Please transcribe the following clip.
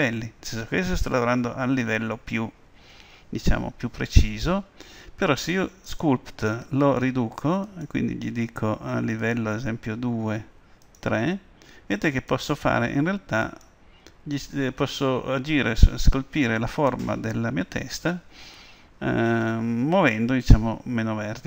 nel senso che adesso sto lavorando al livello più, diciamo, più preciso, però se io sculpt lo riduco, quindi gli dico a livello ad esempio 2, 3, vedete che posso fare in realtà, posso agire, scolpire la forma della mia testa muovendo, diciamo, meno vertici.